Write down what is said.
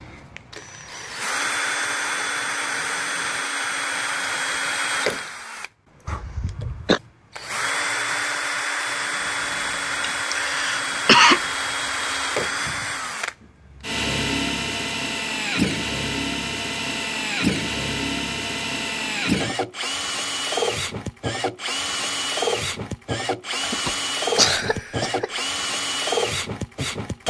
(no speech)